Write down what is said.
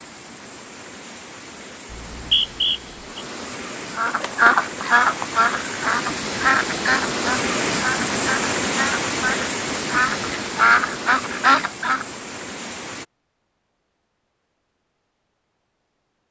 (no speech)